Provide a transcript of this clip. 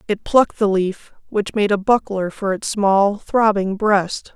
It plucked the leaf, which made a buckler for its small, throbbing breast.